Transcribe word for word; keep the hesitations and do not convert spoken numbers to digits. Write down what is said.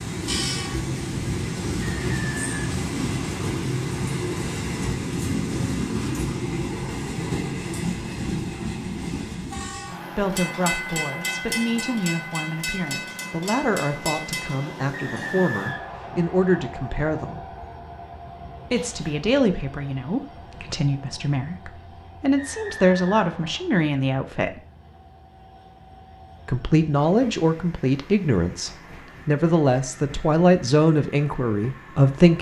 Built of rough boards, but neat and uniform in appearance. The latter are thought to come after the former, in order to compare them. It's to be a daily paper, you know, continued Mister Merrick, and it seems there's a lot of machinery in the outfit. Complete knowledge or complete ignorance. Nevertheless, the twilight zone of inquiry, of thinking,